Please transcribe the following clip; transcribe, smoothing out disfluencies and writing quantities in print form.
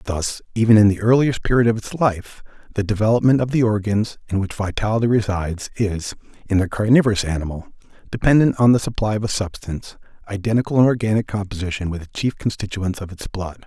Thus, even in the earliest period of its life, the development of the organs in which vitality resides is, in the carnivorous animal, dependent on the supply of a substance, identical in organic composition with the chief constituents of its blood.